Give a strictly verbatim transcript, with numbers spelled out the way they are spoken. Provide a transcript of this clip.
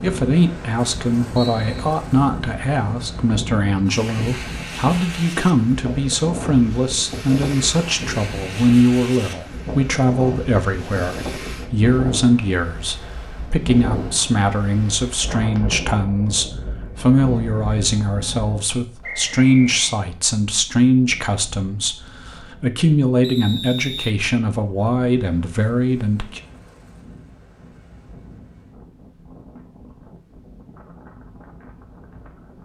If it ain't asking what I ought not to ask, Mister Angelo, how did you come to be so friendless and in such trouble when you were little? We traveled everywhere, years and years, picking up smatterings of strange tongues, familiarizing ourselves with strange sights and strange customs, accumulating an education of a wide and varied and